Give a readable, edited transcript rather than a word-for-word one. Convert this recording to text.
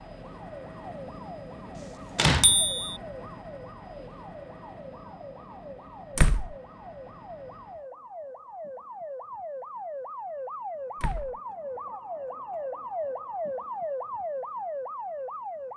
(no speech)